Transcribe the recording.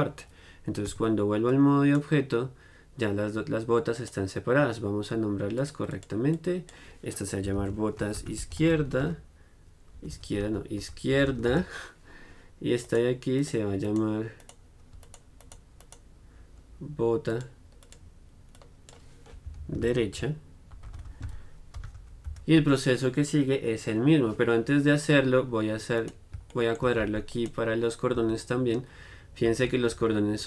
parte. Entonces cuando vuelvo al modo de objeto, ya las botas están separadas. Vamos a nombrarlas correctamente. Esta se va a llamar botas izquierda. Izquierda. Y esta de aquí se va a llamar bota derecha. Y el proceso que sigue es el mismo, pero antes de hacerlo voy a cuadrarlo aquí para los cordones también. Fíjense que los cordones